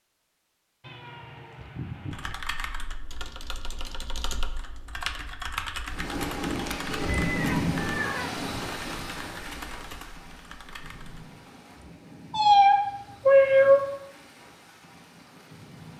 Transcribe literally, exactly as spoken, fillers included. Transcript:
(no speech)